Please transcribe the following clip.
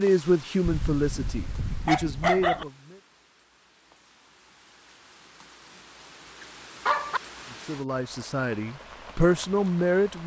is with human felicity, which is made up of civilized society, personal merit